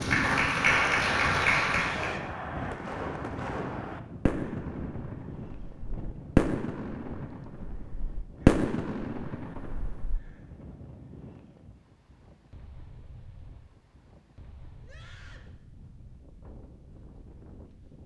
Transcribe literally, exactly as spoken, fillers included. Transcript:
(no speech)